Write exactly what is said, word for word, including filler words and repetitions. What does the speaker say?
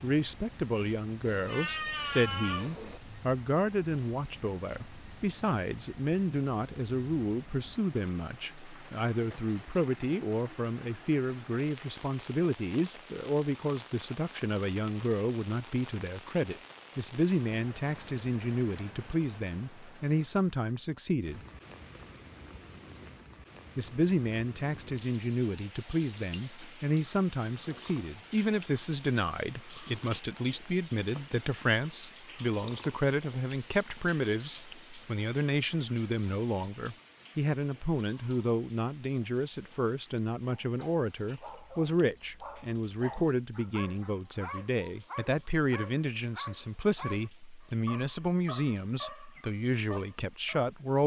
"Respectable young girls," said he, "are guarded and watched over. Besides, men do not, as a rule, pursue them much, either through probity or from a fear of grave responsibilities, or because the seduction of a young girl would not be to their credit." This busy man taxed his ingenuity to please them, and he sometimes succeeded. This busy man taxed his ingenuity to please them, and he sometimes succeeded. Even if this is denied, it must at least be admitted that to France belongs the credit of having kept primitives when the other nations knew them no longer. He had an opponent who, though not dangerous at first and not much of an orator, was rich, and was reported to be gaining votes every day. At that period of indigence and simplicity, the municipal museums, though usually kept shut, were